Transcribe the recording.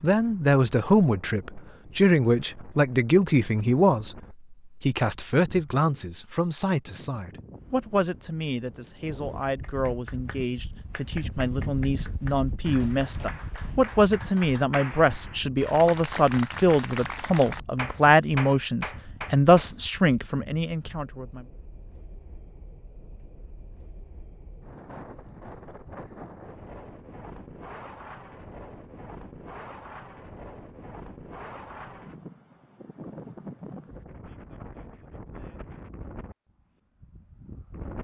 Then there was the homeward trip, during which, like the guilty thing he was, he cast furtive glances from side to side. What was it to me that this hazel-eyed girl was engaged to teach my little niece non piu mesta? What was it to me that my breast should be all of a sudden filled with a tumult of glad emotions, and thus shrink from any encounter with my...